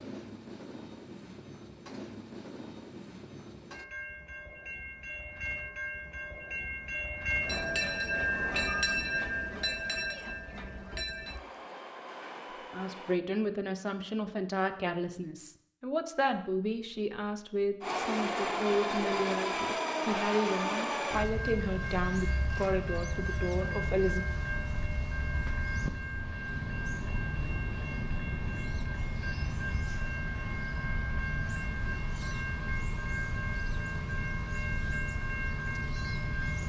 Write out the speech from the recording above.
asked Brayton with an assumption of entire carelessness. "What's that, Booby?" she asked with some of the old familiarity. He hurried on, piloting her down the corridor to the door of Elizabeth.